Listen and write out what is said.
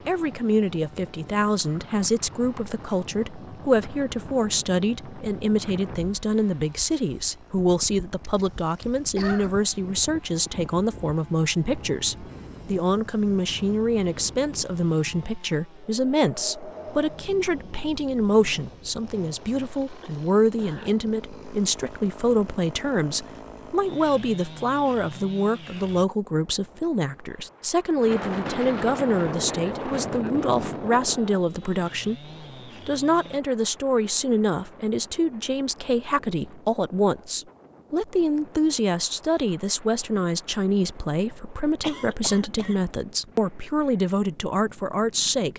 Every community of 50,000 has its group of the cultured who have heretofore studied and imitated things done in the big cities, who will see that the public documents and university researches take on the form of motion pictures. The oncoming machinery and expense of the motion picture is immense, but a kindred painting in motion, something as beautiful and worthy and intimate in strictly photoplay terms, might well be the flower of the work of the local groups of film actors. Secondly, the lieutenant governor of the state, who was the Rudolf Rassendyll of the production, does not enter the story soon enough and is too James K. Hackety all at once. Let the enthusiast study this westernized Chinese play for primitive representative methods, or purely devoted to art for art's sake,